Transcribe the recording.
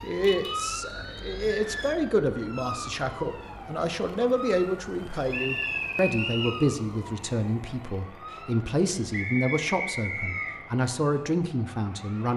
It's very good of you, Master Shackle, and I shall never be able to repay you. Already they were busy with returning people. In places even there were shops open, and I saw a drinking fountain run